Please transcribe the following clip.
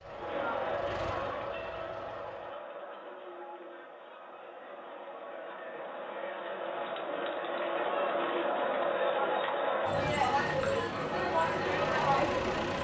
(no speech)